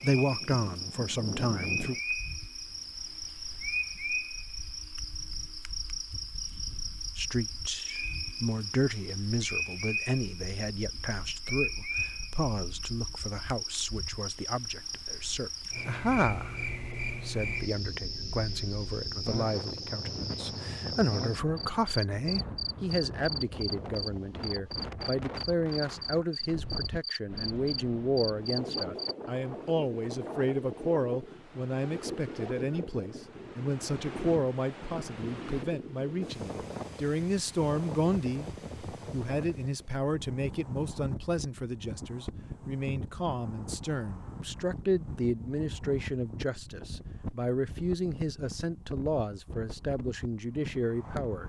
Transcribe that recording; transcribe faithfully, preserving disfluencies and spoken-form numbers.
They walked on for some time through... streets, more dirty and miserable than any they had yet passed through, paused to look for the house which was the object of their search. "Aha!" said the undertaker, glancing over it with a lively countenance. "An order for a coffin, eh? He has abdicated government here by declaring us out of his protection and waging war against us. I am always afraid of a quarrel when I am expected at any place, and when such a quarrel might possibly prevent my reaching it. During this storm, Gondi, who had it in his power to make it most unpleasant for the jesters, remained calm and stern. Obstructed the administration of justice by refusing his assent to laws for establishing judiciary power.